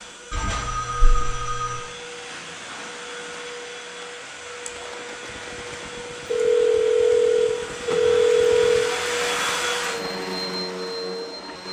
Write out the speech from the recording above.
(no speech)